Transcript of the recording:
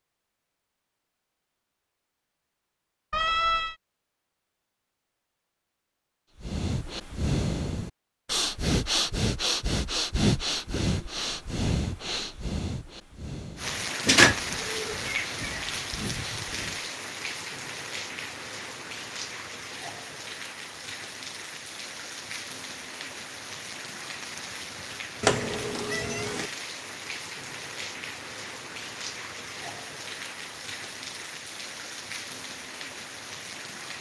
(no speech)